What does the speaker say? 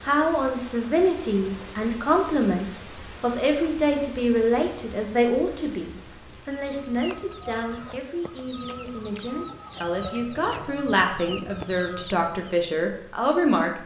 How are the civilities and compliments of every day to be related as they ought to be, unless noted down every evening in a journal? Well, if you've got through laughing, observed Dr. Fisher, I'll remark